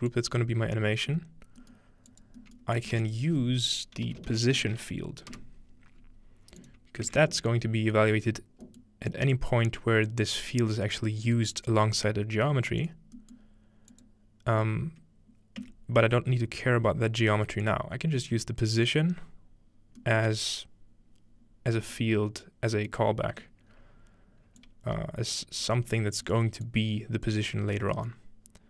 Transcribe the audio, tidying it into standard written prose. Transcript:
group that's going to be my animation, I can use the position field, because that's going to be evaluated at any point where this field is actually used alongside the geometry. But I don't need to care about that geometry now. I can just use the position as a field, as a callback, as something that's going to be the position later on.